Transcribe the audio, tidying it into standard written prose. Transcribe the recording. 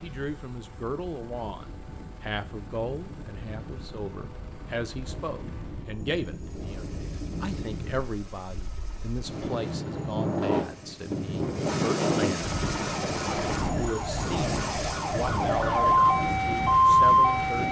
He drew from his girdle a wand, half of gold and half of silver, as he spoke, and gave it to him. "I think everybody in this place has gone mad," said he, "the first man who has seen what thou art about to 7